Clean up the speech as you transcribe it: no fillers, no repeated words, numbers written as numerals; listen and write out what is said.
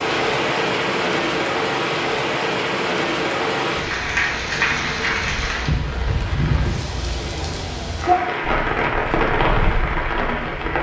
(no speech)